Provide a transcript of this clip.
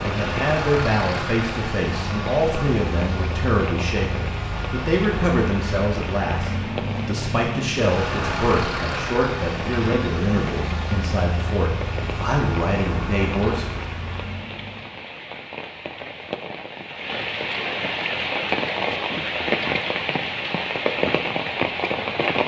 They had had their battle face to face, and all three of them were terribly shaken. But they recovered themselves at last, despite the shells which burst at short but irregular intervals inside the fort. "If I were riding a bay horse..."